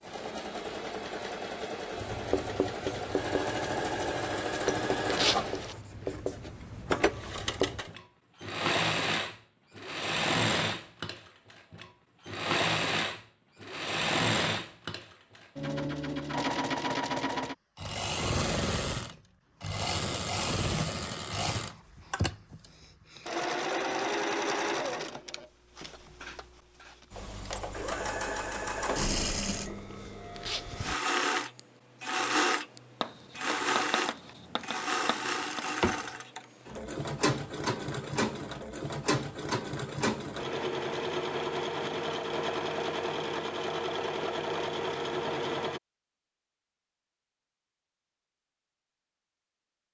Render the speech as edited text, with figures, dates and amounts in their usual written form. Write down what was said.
(no speech)